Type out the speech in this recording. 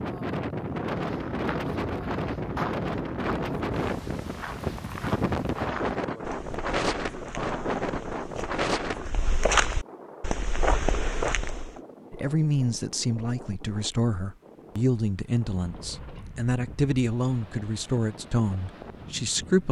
Every means that seemed likely to restore her, yielding to indolence, and that activity alone could restore its tone. She scrupulously